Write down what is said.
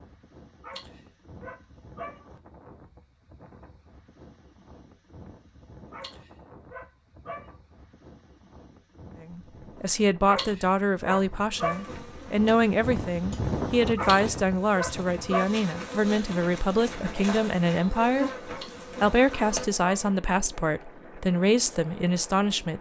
as he had bought the daughter of Ali Pasha, and knowing everything, he had advised Danglars to write to Yanina, government of a republic, a kingdom, and an empire. Albert cast his eyes on the passport, then raised them in astonishment